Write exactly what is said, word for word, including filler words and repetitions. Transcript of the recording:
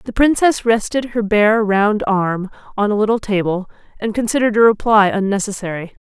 The princess rested her bare, round arm on a little table and considered a reply unnecessary.